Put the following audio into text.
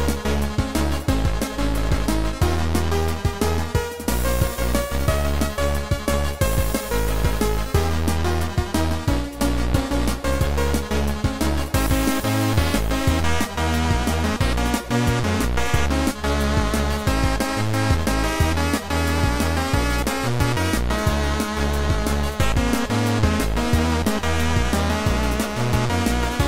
(no speech)